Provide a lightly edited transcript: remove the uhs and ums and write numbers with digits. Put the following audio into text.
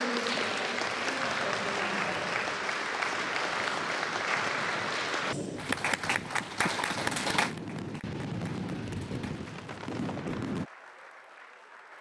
(no speech)